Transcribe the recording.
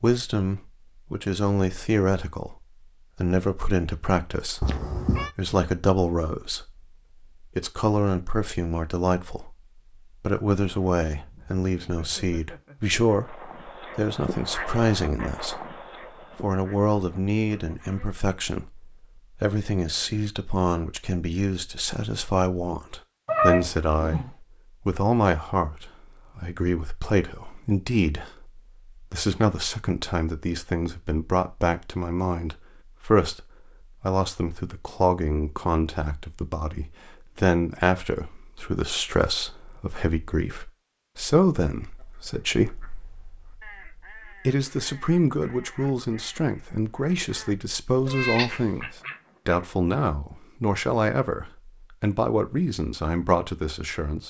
Wisdom which is only theoretical and never put into practice is like a double rose. Its color and perfume are delightful, but it withers away and leaves no seed. Be sure, there is nothing surprising in this, for in a world of need and imperfection, everything is seized upon which can be used to satisfy want. Then said I, with all my heart, I agree with Plato. Indeed, this is now the second time that these things have been brought back to my mind. First, I lost them through the clogging contact of the body, then after, through the stress of heavy grief. So then, said she, it is the supreme good which rules in strength and graciously disposes all things. Doubtful now, nor shall I ever, and by what reasons I am brought to this assurance,